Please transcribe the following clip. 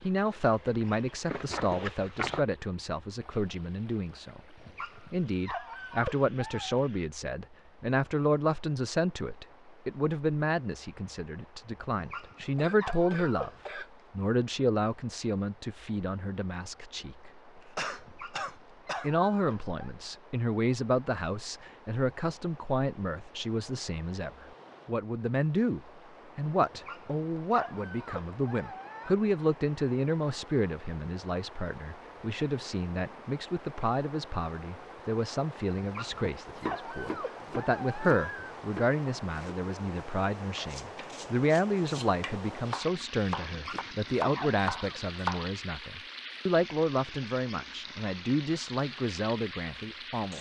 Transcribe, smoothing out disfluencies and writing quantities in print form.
He now felt that he might accept the stall without discredit to himself as a clergyman in doing so. Indeed, after what Mr. Sorby had said, and after Lord Lufton's assent to it, it would have been madness, he considered, to decline it. She never told her love, nor did she allow concealment to feed on her damask cheek. In all her employments, in her ways about the house, and her accustomed quiet mirth, she was the same as ever. What would the men do? And what, oh, what would become of the women? Could we have looked into the innermost spirit of him and his life's partner, we should have seen that, mixed with the pride of his poverty, there was some feeling of disgrace that he was poor, but that with her, regarding this matter, there was neither pride nor shame. The realities of life had become so stern to her that the outward aspects of them were as nothing. I do like Lord Lufton very much, and I do dislike Griselda Grantley almost